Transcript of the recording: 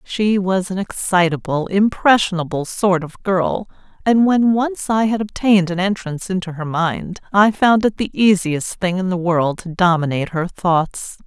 She was an excitable, impressionable sort of girl, and when once I had obtained an entrance into her mind, I found it the easiest thing in the world to dominate her thoughts.